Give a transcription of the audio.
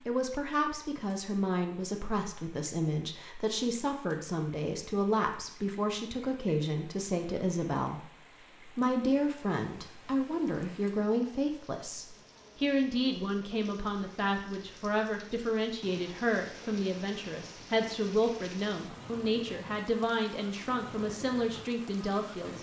It was perhaps because her mind was oppressed with this image that she suffered some days to elapse before she took occasion to say to Isabel, "My dear friend, I wonder if you're growing faithless." Here indeed one came upon the fact which forever differentiated her from the adventuress. Had Sir Wilfrid known, nature had divined and shrunk from a similar strength in Delfield's,